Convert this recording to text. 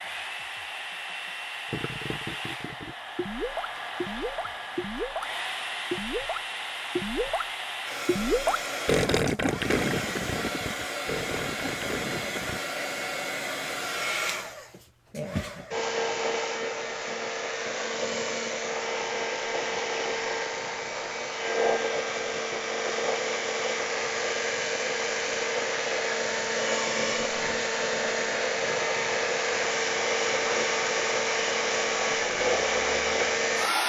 (no speech)